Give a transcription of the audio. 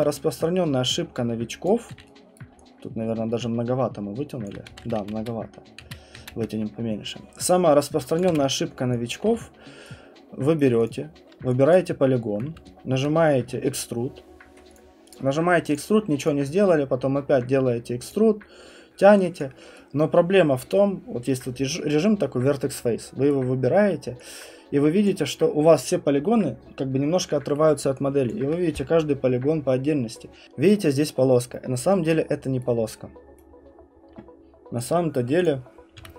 распространенная ошибка новичков. Тут, наверное, даже многовато мы вытянули. Да, многовато. Вытянем поменьше. Самая распространенная ошибка новичков. Вы выбираете полигон, нажимаете экструд. Нажимаете экструд, ничего не сделали, потом опять делаете экструд, тянете. Но проблема в том, вот есть тут режим такой Vertex Face. Вы его выбираете, и вы видите, что у вас все полигоны как бы немножко отрываются от модели. И вы видите каждый полигон по отдельности. Видите, здесь полоска. И на самом деле это не полоска. На самом-то деле